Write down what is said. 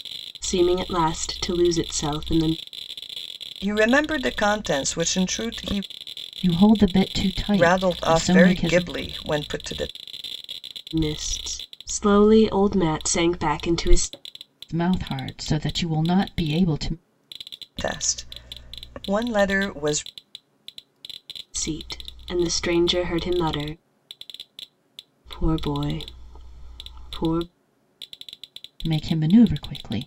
seeming at last to lose itself in them. You remembered the contents, which in truth he... You hold the bit too tight. Rattled off very gibbly when put to the... Mists. Slowly, old Matt sank back into his... mouth hard, so that you will not be able to... Test. One letter was... Seat, and the stranger heard him mutter, "Poor boy. Poor..." Make him maneuver quickly.